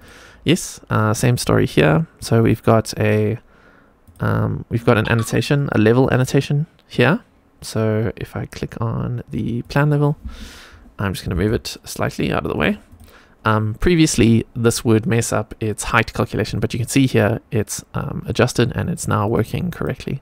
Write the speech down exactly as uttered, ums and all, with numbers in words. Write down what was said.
Yes, uh, same story here. So we've got a um, we've got an annotation, a level annotation here. So if I click on the plan level, I'm just going to move it slightly out of the way. Um, previously, this would mess up its height calculation, but you can see here it's um, adjusted and it's now working correctly.